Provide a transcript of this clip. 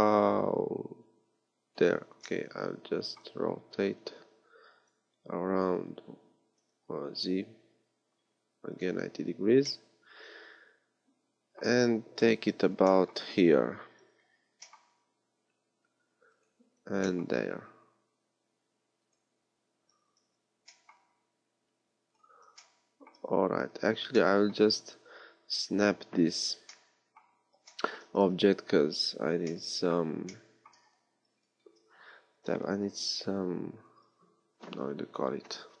there. Okay, I'll just rotate around Z again 90 degrees and take it about here and there. Alright, actually I will just snap this object because I need some no, I call it